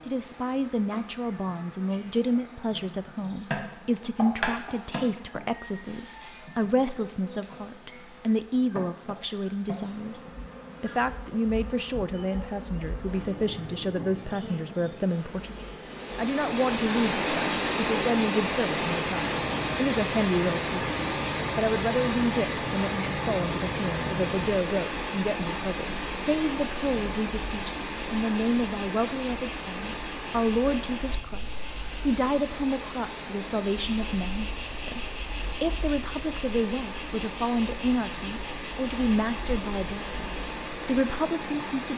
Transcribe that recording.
To despise the natural bonds and legitimate pleasures of home is to contract a taste for excesses, a restlessness of heart, and the evil of fluctuating desires. The fact that you made for shore to land passengers would be sufficient to show that those passengers were of some importance. I do not want to lose the fact, which has done me good service in my time. It is a handy little piece of it, but I would rather lose it than that you should fall into the hands of a Bordeaux rogue and get into trouble. Save the souls we beseech thee, in the name of our well-beloved Father, our Lord Jesus Christ, who died upon the cross for the salvation of men. If the republics of the West were to fall into anarchy or to be mastered by a despot, the republican institution